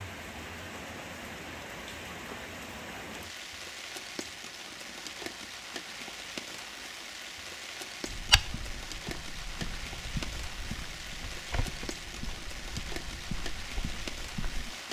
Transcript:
(no speech)